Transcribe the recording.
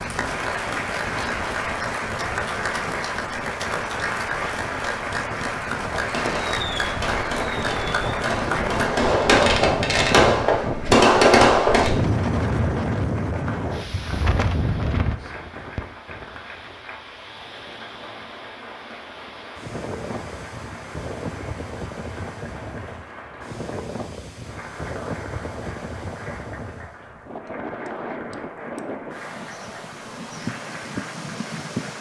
(no speech)